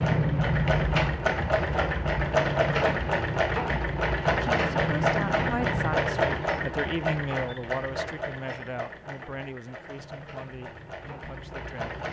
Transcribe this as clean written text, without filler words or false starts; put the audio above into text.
At their evening meal, the water was strictly measured out, and the brandy was increased in quantity and the punch they drank.